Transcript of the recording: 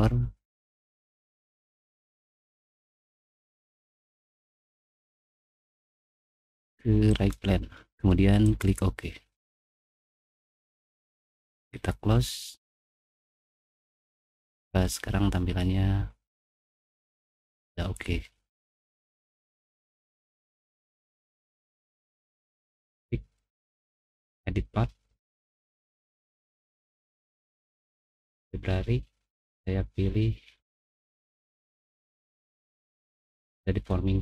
bottom. Ke right plane, kemudian klik OK. Kita close. Nah, sekarang tampilannya udah oke. Klik edit path, library, saya pilih dari forming